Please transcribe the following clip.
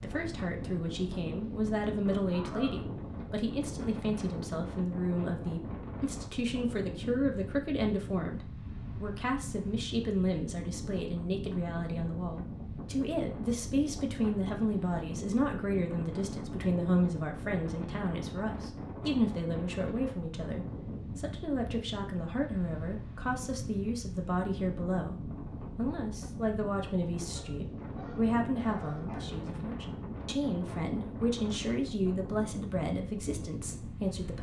The first heart through which he came was that of a middle-aged lady, but he instantly fancied himself in the room of the Institution for the Cure of the Crooked and Deformed, where casts of misshapen limbs are displayed in naked reality on the wall. To it, the space between the heavenly bodies is not greater than the distance between the homes of our friends in town is for us, even if they live a short way from each other. Such an electric shock in the heart, however, costs us the use of the body here below, unless, like the watchman of East Street, we happen to have on the shoes of fortune. Chain, friend, which ensures you the blessed bread of existence, answered the